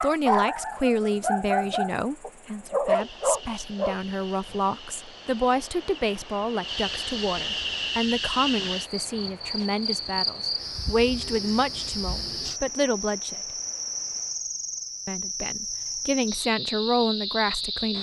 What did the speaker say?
Thorny likes queer leaves and berries, you know, answered Feb, spetting down her rough locks. The boys took to baseball like ducks to water, and the common was the scene of tremendous battles, waged with much tumult, but little bloodshed, demanded Ben, giving Sanch a roll in the grass to clean